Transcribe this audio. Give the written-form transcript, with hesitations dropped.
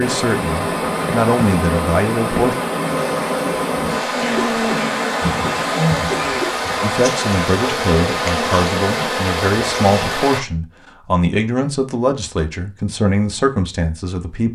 certain, not only that a valuable portion defects in the British Code are chargeable in a very small proportion on the ignorance of the legislature concerning the circumstances of the people